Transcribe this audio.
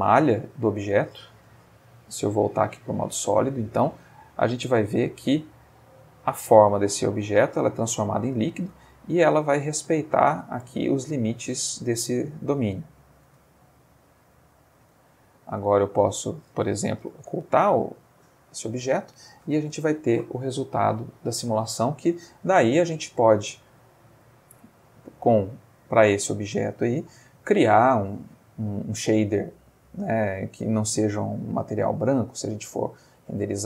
malha do objeto. Se eu voltar aqui para o modo sólido, então, a gente vai ver que a forma desse objeto ela é transformada em líquido e ela vai respeitar aqui os limites desse domínio. Agora eu posso, por exemplo, ocultar esse objeto e a gente vai ter o resultado da simulação, que daí a gente pode, para esse objeto aí, criar um shader, né, que não seja um material branco, se a gente for renderizar